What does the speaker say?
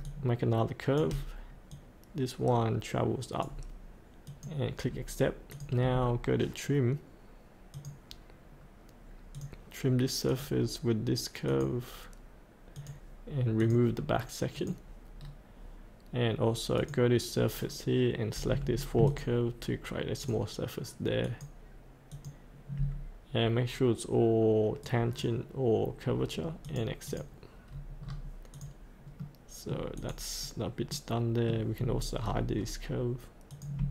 make another curve. This one travels up, and click accept. Now go to trim this surface with this curve and remove the back section. And also go to surface here and select this 4 curve to create a small surface there. And make sure it's all tangent or curvature and accept. So that's that bit's done there. We can also hide this curve.